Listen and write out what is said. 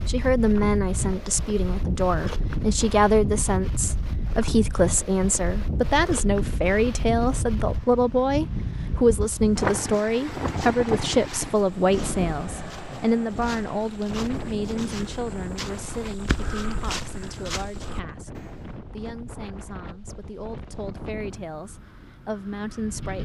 She heard the men I sent disputing at the door, and she gathered the sense of Heathcliff's answer. "But that is no fairy tale," said the little boy, who was listening to the story, "covered with ships full of white sails. And in the barn old women, maidens, and children were sitting picking hops into a large cask. The young sang songs, but the old told fairy tales of mountain sprite